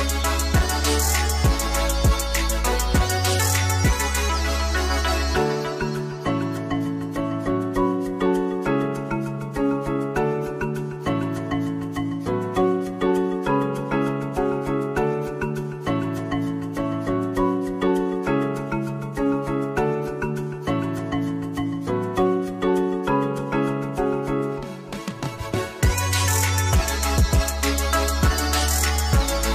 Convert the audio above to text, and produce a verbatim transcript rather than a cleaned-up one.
(no speech)